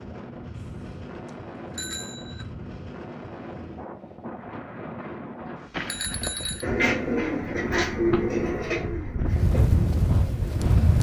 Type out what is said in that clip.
(no speech)